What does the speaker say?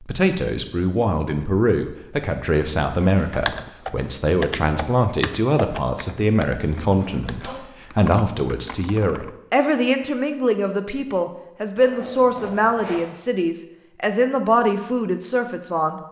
Potatoes grew wild in Peru, a country of South America, whence they were transplanted to other parts of the American continent, and afterwards to Europe. Ever the intermingling of the people has been the source of malady in cities, as in the body food it surfeits on.